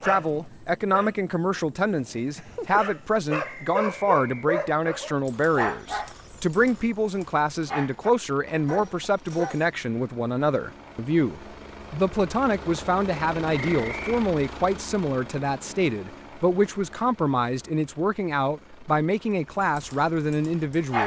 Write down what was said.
travel, economic and commercial tendencies have at present gone far to break down external barriers, to bring peoples and classes into closer and more perceptible connection with one another. View. The Platonic was found to have an ideal formally quite similar to that stated, but which was compromised in its working out by making a class rather than an individual